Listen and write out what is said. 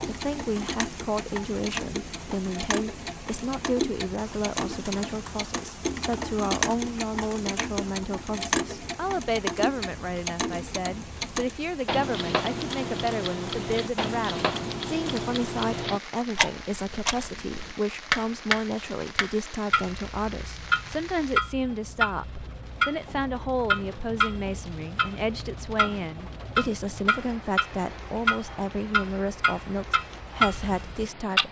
The thing we have called intuition in maintained is not due to irregular or supernatural causes, but to our own normal natural mental processes. "I'll obey the government right enough," I said. "But if you're the government, I could make a better one with a bib and a rattle." Seeing the funny side of everything is a capacity which comes more naturally to this type than to others. Sometimes it seemed to stop. Then it found a hole in the opposing masonry and edged its way in. It is a significant fact that almost every humorist of note has had this type